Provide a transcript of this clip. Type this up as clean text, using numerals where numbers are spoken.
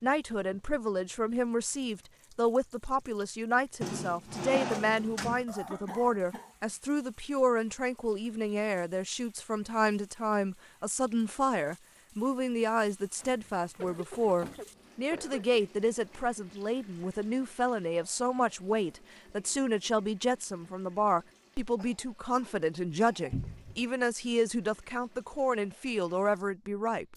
knighthood and privilege from him received, though with the populace unites himself. Today the man who binds it with a border, as through the pure and tranquil evening air there shoots from time to time a sudden fire, moving the eyes that steadfast were before. Near to the gate that is at present laden with a new felony of so much weight that soon it shall be jetsome from the bark, people be too confident in judging, even as he is who doth count the corn in field or ever it be ripe.